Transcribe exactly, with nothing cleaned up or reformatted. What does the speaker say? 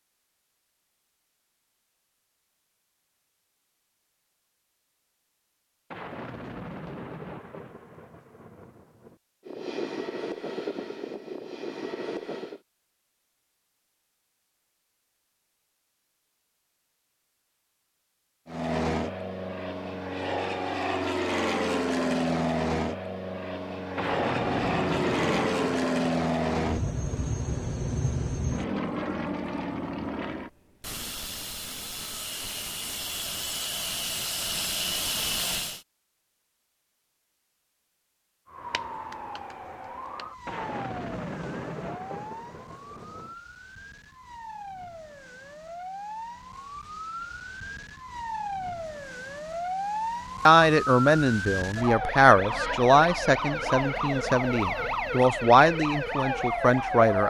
Died at Ermenonville, near Paris, July second, seventeen seventy-eight, the most widely influential French writer